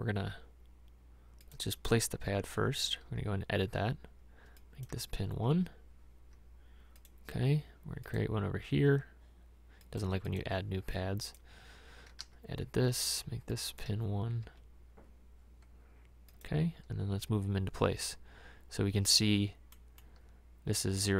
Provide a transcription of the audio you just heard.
let's just place the pad first. We're gonna go and edit that. Make this pin 1. Okay, we're gonna create one over here. Doesn't like when you add new pads. Edit this, make this pin 1. Okay, and then let's move them into place. So we can see this is 0,